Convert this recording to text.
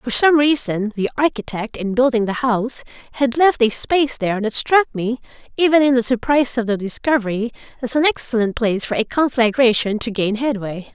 For some reason, the architect in building the house had left a space there that struck me, even in the surprise of the discovery, as an excellent place for a conflagration to gain headway.